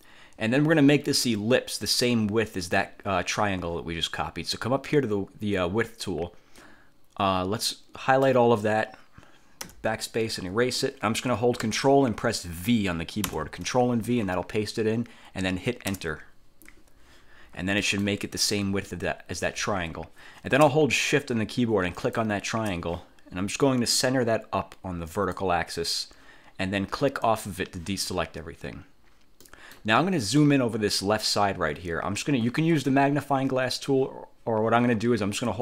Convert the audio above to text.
And then we're going to make this ellipse the same width as that triangle that we just copied. So come up here to the width tool. Let's highlight all of that, backspace and erase it. I'm just going to hold Control and press V on the keyboard. Control and V, and that'll paste it in, and then hit Enter. And then it should make it the same width as that triangle. And then I'll hold Shift on the keyboard and click on that triangle. And I'm just going to center that up on the vertical axis, and then click off of it to deselect everything. Now I'm going to zoom in over this left side right here. You can use the magnifying glass tool, or what I'm going to do is I'm just going to hold